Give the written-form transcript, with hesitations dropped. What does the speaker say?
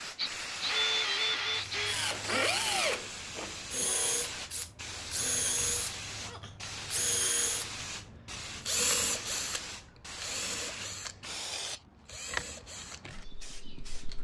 (no speech)